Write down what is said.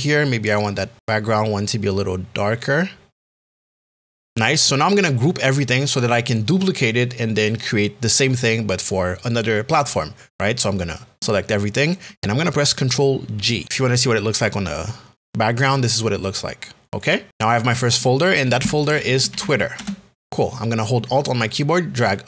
here. Maybe I want that background one to be a little darker. Nice. So now I'm going to group everything so that I can duplicate it and then create the same thing, but for another platform, right? So I'm going to select everything and I'm going to press Control G. If you want to see what it looks like on the background, this is what it looks like. Okay. Now I have my first folder and that folder is Twitter. Cool. I'm going to hold Alt on my keyboard, drag